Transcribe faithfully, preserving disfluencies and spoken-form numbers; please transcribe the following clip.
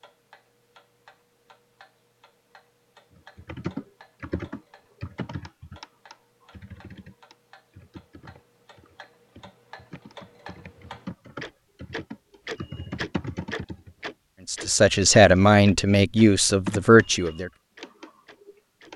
Such as had a mind to make use of the virtue of their